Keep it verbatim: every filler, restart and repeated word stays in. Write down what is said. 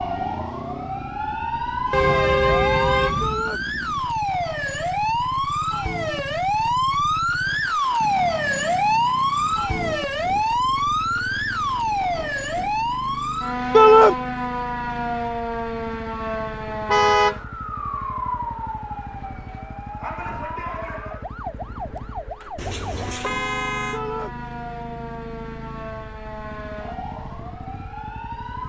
(no speech)